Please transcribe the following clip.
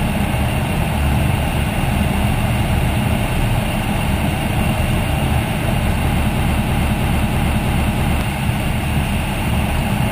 (no speech)